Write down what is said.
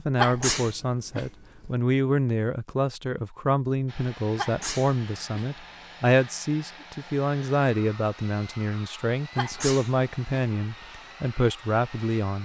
an hour before sunset, when we were near a cluster of crumbling pinnacles that formed the summit, I had ceased to feel anxiety about the mountaineering strength and skill of my companion, and pushed rapidly on.